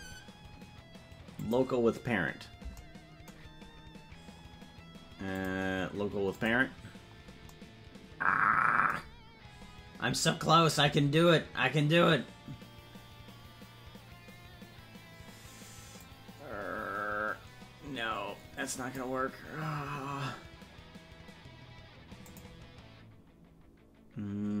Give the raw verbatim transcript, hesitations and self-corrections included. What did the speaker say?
Local with parent. Uh, local with parent. Ah! I'm so close. I can do it. I can do it. Uh, no, that's not gonna work. Uh. Mm.